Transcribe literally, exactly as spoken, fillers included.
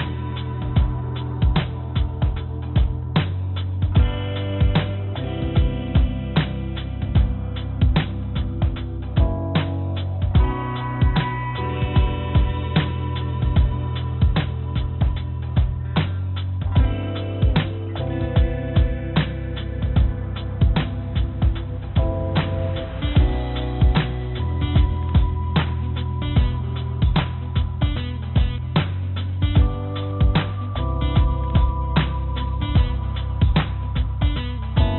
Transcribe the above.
(no speech)